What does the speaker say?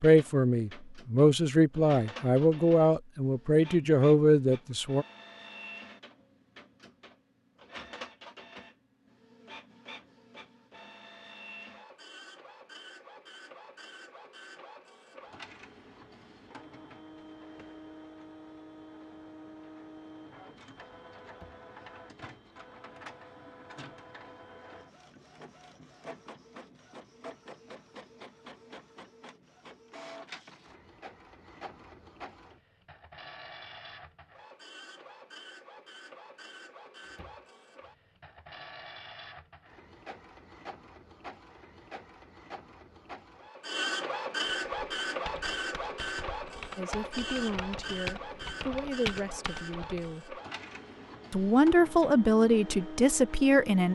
Pray for me." Moses replied, "I will go out and will pray to Jehovah that the swarm..." As if you belonged here, the way the rest of you do. The wonderful ability to disappear in an